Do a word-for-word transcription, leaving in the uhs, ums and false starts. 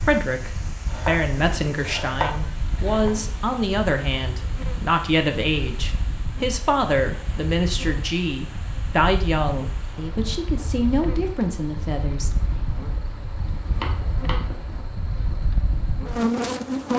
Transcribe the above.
Frederick, Baron Metzengerstein, was, on the other hand, not yet of age. His father, the Minister G, died young. But she could see no difference in the feathers.